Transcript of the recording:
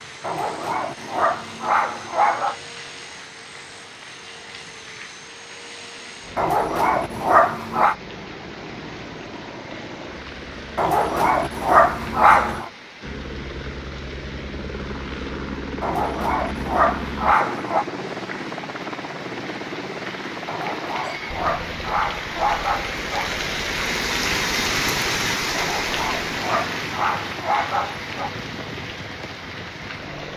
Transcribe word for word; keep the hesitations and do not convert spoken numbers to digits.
(no speech)